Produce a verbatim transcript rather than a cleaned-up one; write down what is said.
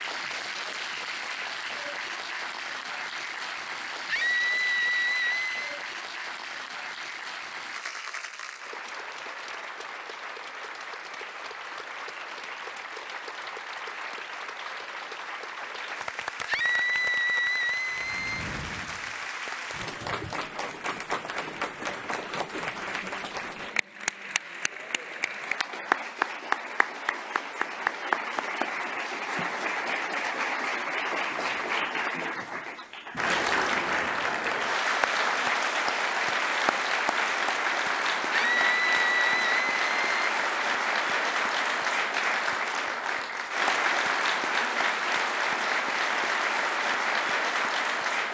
(no speech)